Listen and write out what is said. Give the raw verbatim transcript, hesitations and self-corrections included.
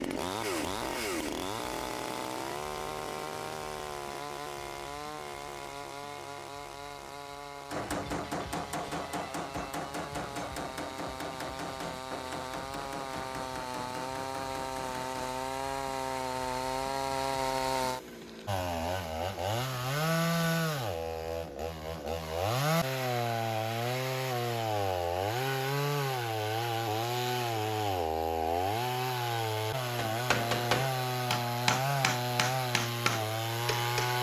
(no speech)